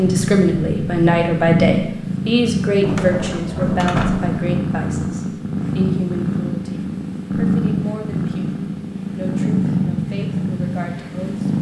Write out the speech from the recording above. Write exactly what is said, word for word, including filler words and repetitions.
indiscriminately by night or by day. These great virtues were balanced by great vices, inhuman cruelty, perfidy more than puny, no truth, no faith, no regard to oaths,